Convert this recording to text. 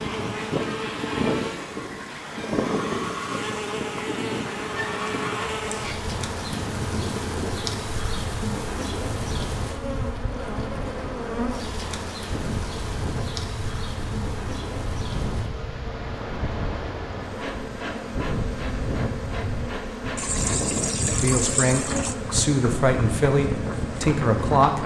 Wheel spring, Sue the Frightened Filly, Tinker a Clock,